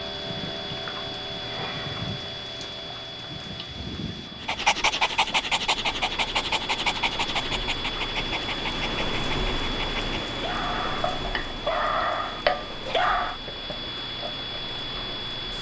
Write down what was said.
(no speech)